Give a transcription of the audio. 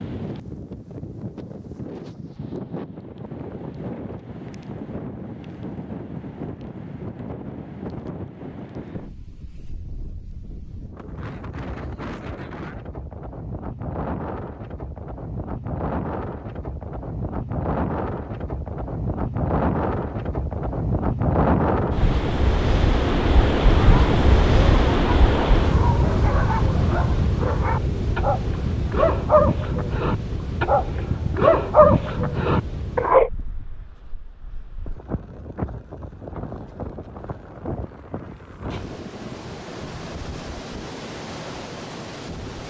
(no speech)